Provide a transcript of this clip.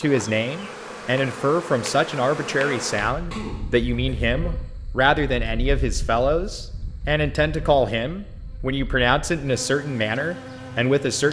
to his name and infer from such an arbitrary sound that you mean him rather than any of his fellows, and intend to call him when you pronounce it in a certain manner and with a certain